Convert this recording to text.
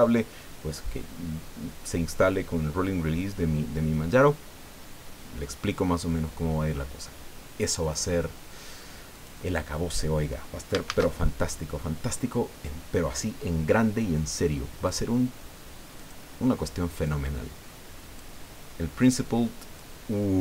pues que se instale con el rolling release de mi Manjaro. Le explico más o menos cómo va a ir la cosa. Eso va a ser el acabose, oiga, va a estar pero fantástico, pero así en grande y en serio. Va a ser una cuestión fenomenal. El Principled,